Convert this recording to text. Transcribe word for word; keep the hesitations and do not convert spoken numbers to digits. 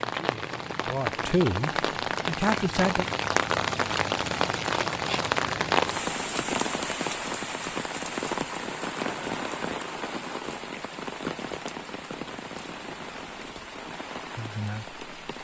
Or two. The captain said that...